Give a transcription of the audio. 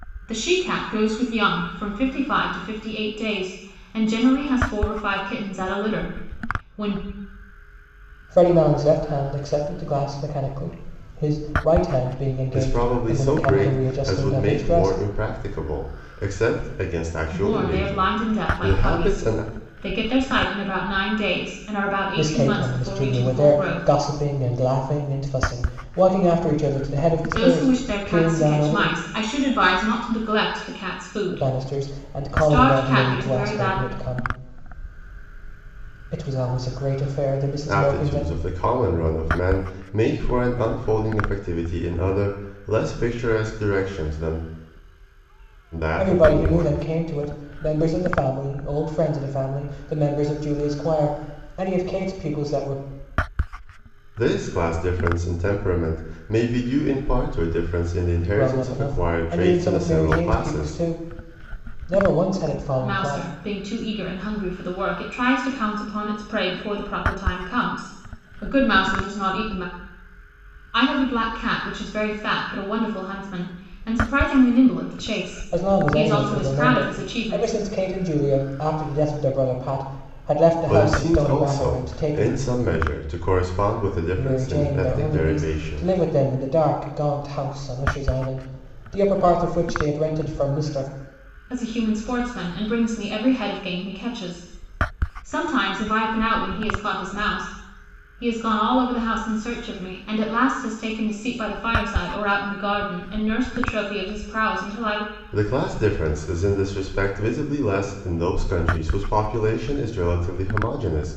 The she-cat goes with young from 55 to 58 days and generally has 4 or 5 kittens at a litter. Freddy Maling's left hand accepted the glass mechanically, his right hand being engaged in probably so great as would make war impracticable, except against actual war. They are blind and deaf like puppies. They get their sight in about 9 days and are about 18 months before reaching full growth. Gossiping and laughing and fussing, walking after each other to the head of the stairs. Those who wish their cats to catch mice, I should advise not to neglect the cat's food. Banisters and calling down to them to ask when he would come. It was always a great affair, the Mrs. Attitudes of the common run of men make for an unfolding of activity in other, less picturesque directions than that. Everybody who knew them came to it. Members of the family, old friends of the family, the members of Julia's choir, any of Kate's pupils that were... This class difference in temperament may be due in part to a difference in the inheritance of acquired traits in the several classes. Never once had it fallen flat. Mouser, being too eager and hungry for the work, it tries to pounce upon its prey before the proper time comes. A good mouser does not eat the mouse. I have a black cat which is very fat but a wonderful huntsman, and surprisingly nimble at the chase. As long as he is also as proud of his achievement. Ever since Kate and Julia, after the death of their brother Pat, had left the house in Stony Bathroom to take in some measure to correspond with the difference in ethnic derivation. To live with them in the dark, gaunt house on Usher's Island, the upper part of which they had rented from Mr. as a human sportsman and brings me every head of game he catches. Sometimes, if I have been out when he has caught his mouse, he has gone all over the house in search of me, and at last has taken his seat by the fireside or out in the garden, and nursed the trophy of his prowess until I... The class difference is in this respect visibly less in those countries whose population is relatively homogeneous.